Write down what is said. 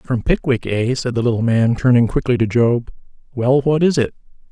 "From Pickwick, eh?" said the little man, turning quickly to Job. "Well, what is it?"